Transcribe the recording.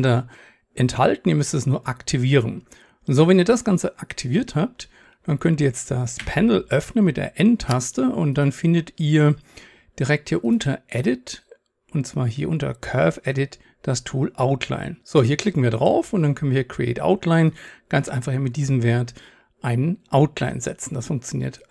enthalten. Ihr müsst es nur aktivieren. Und so, wenn ihr das Ganze aktiviert habt, dann könnt ihr jetzt das Panel öffnen mit der N-Taste und dann findet ihr direkt hier unter Edit, und zwar hier unter Curve Edit, das Tool Outline. So, hier klicken wir drauf und dann können wir hier Create Outline ganz einfach hier mit diesem Wert einen Outline setzen. Das funktioniert